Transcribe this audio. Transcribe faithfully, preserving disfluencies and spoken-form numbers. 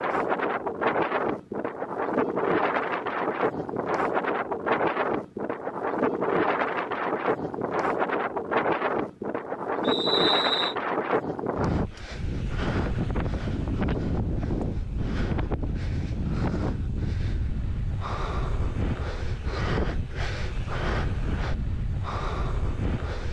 (no speech)